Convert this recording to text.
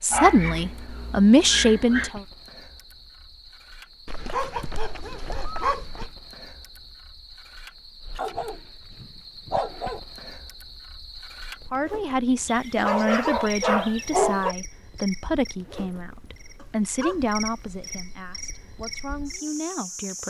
Suddenly, a misshapen toad. Hardly had he sat down under the bridge and heaved a sigh, then Puddocky came out, and sitting down opposite him, asked, "What's wrong with you now, dear prince?"